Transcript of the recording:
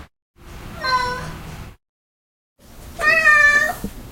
(no speech)